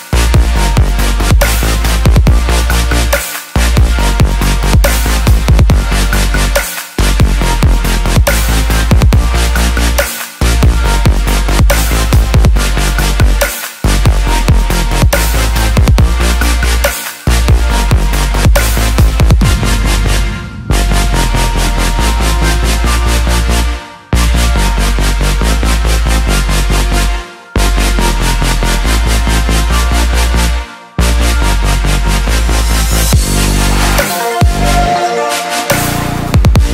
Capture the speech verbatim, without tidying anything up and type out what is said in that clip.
(no speech)